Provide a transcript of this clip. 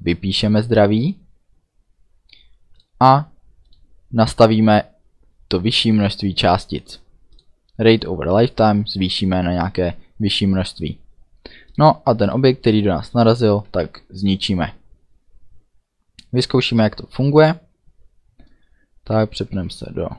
vypíšeme zdraví a nastavíme to vyšší množství částic. Rate over lifetime zvýšíme na nějaké vyšší množství. No a ten objekt, který do nás narazil, tak zničíme. Vyzkoušíme, jak to funguje. Tak přepneme se do